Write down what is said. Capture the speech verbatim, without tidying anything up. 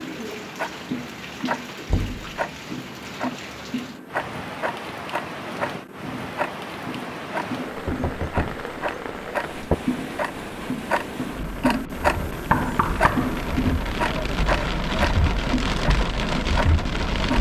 (no speech)